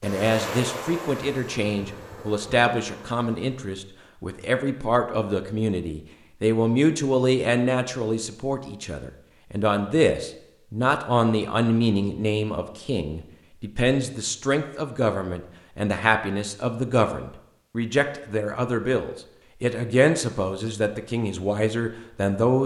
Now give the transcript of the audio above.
And as this frequent interchange will establish a common interest with every part of the community, they will mutually and naturally support each other. And on this, not on the unmeaning name of king, depends the strength of government and the happiness of the governed. Reject their other bills. It again supposes that the king is wiser than those